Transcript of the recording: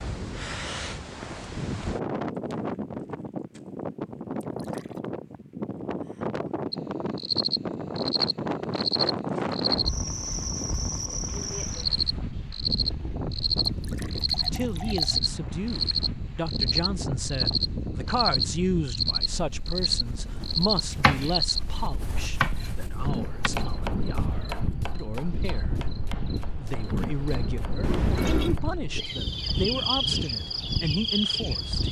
Till he is subdued, Dr. Johnson said, the cards used by such persons must be less polished than ours commonly are, or impaired. They were irregular, and he punished them. They were obstinate, and he enforced